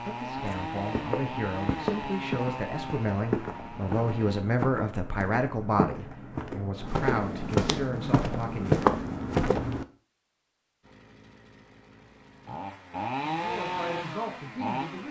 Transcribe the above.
Lucas downfall of a hero simply shows that Esquimeli, although he was a member of the piratical body, was proud to consider himself a buccaneer. Fighting Gulf competed with the